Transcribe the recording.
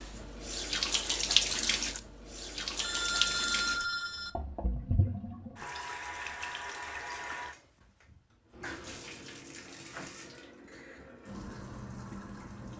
(no speech)